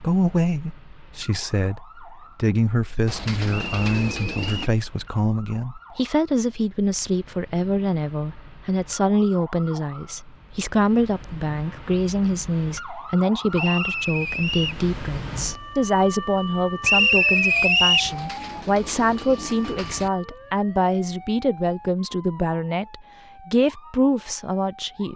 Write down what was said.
"Go away," she said, digging her fist into her eyes until her face was calm again. He felt as if he'd been asleep forever and ever, and had suddenly opened his eyes. He scrambled up the bank, grazing his knees, and then she began to choke and take deep breaths. His eyes upon her with some tokens of compassion, while Sanford seemed to exult, and by his repeated welcomes to the baronet, gave proofs how much he